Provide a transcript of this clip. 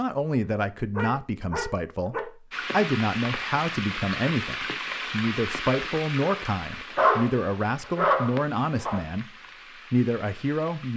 Not only that I could not become spiteful, I did not know how to become anything, neither spiteful nor kind, neither a rascal nor an honest man, neither a hero